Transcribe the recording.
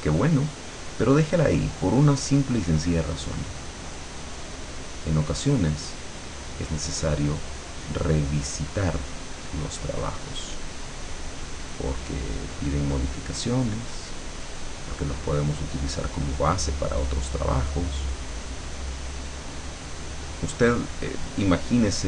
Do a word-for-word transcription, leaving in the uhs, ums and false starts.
qué bueno, pero déjala ahí por una simple y sencilla razón. En ocasiones es necesario revisitar los trabajos porque piden modificaciones, porque los podemos utilizar como base para otros trabajos. Usted eh, imagínese